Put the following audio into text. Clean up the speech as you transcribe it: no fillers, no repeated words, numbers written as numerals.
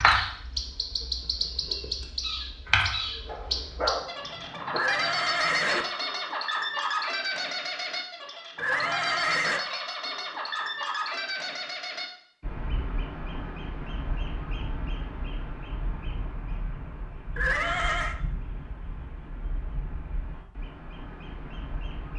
(no speech)